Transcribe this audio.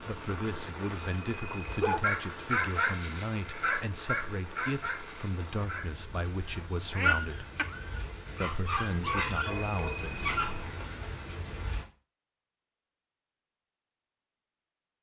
but for this it would have been difficult to detach its figure from the night and separate it from the darkness by which it was surrounded. But her friends would not allow of this.